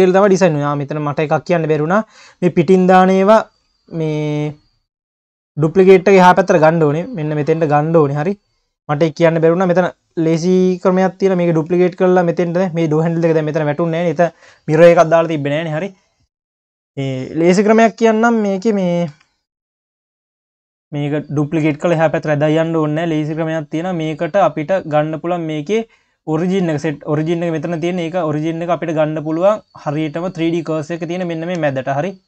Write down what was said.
කියලා තමයි ඩිසයින් වුනේ. මෙතන මට එකක් කියන්න බැරුණා. මේ පිටින් දාන ඒවා මේ ඩුප්ලිකේට් එක එහා පැත්තට ගන්න ඕනේ. මෙන්න මෙතෙන්ට ගන්න ඕනේ. හරි. මට ඒක කියන්න බැරුණා. මෙතන ලේසි ක්‍රමයක් තියෙනවා. මේක ඩුප්ලිකේට් කරලා මෙතෙන්ට මේ ඩෝ හැන්ඩල් එක දැන් මෙතන වැටුන්නේ නැහැ නේ. එතන මිරර් එකක් දාලා තිබ්බේ නැහැ නේ. හරි. මේ ලේසි ක්‍රමයක් කියන්නම් මේකේ මේක ඩුප්ලිකේට් කරලා එහා පැත්තට ඇදලා යන්න ඕනේ නැහැ. ලේසි ක්‍රමයක් තියෙනවා. මේකට අපිට ගන්න පුළුවන් මේකේ ඔරිජින් එක සෙට් ඔරිජින් එක මෙතන තියෙන ඒක ඔරිජින් එක අපිට ගන්න පුළුවන් හරියටම 3D කර්සර් එක තියෙන මෙන්න මේ මැදට. හරි.